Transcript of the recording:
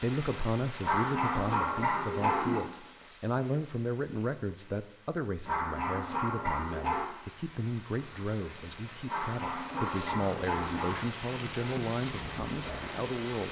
They look upon us as we look upon the beasts of our fields, and I learn from their written records that other races of Mahars feed upon men. They keep them in great droves as we keep cattle. But these small areas of ocean follow the general lines of the continents of the outer world,